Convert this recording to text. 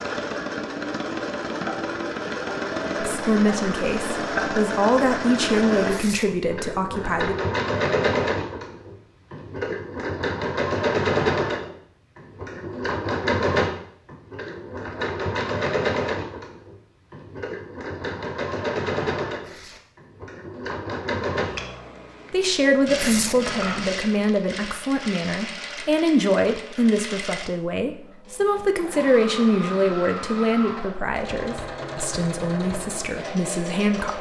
Or mitten case was all that each young lady contributed to occupy the They shared with the principal tenant the command of an excellent manner and enjoyed, in this reflected way, some of the consideration usually awarded to landed proprietors. Austen's only sister, Mrs. Hancock,